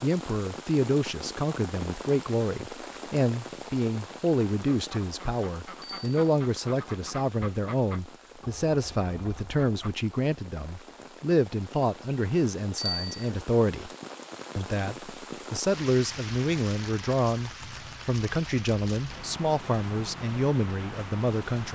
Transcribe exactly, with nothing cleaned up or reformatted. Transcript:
the Emperor Theodosius conquered them with great glory, and, being wholly reduced to his power, they no longer selected a sovereign of their own, but, satisfied with the terms which he granted them, lived and fought under his ensigns and authority; and that the settlers of New England were drawn from the country gentlemen, small farmers, and yeomanry of the mother country.